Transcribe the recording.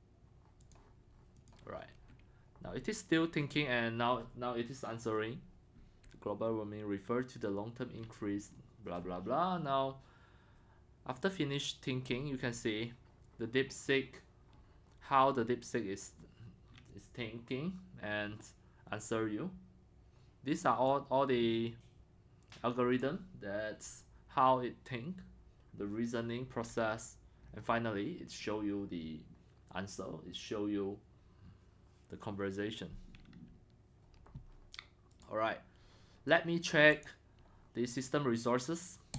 Right. Now it is still thinking, and now it is answering. Global warming refer to the long-term increase, blah blah blah. Now, after finished thinking, you can see the DeepSeek, how the DeepSeek is thinking and answer you. These are all the algorithm, that's how it think, the reasoning process, and finally it show you the answer, it show you the conversation. Alright, let me check the system resources.